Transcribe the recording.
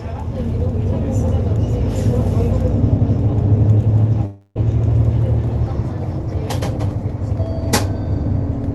(no speech)